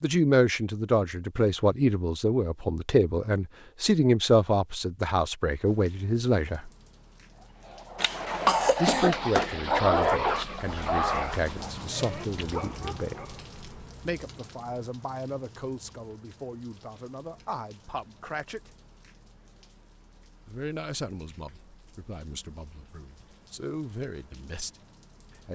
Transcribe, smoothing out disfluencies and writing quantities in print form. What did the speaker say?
The Jew motioned to the Dodger to place what eatables there were upon the table, and, seating himself opposite the housebreaker, waited his leisure. This brief direction in Charlie Bates and his racing antagonist was softly and immediately obeyed. "Make up the fires and buy another cold scuttle before you dot another I, Pub Cratchit." "Very nice animals, Bob," replied Mr. Bumble, so very domestic.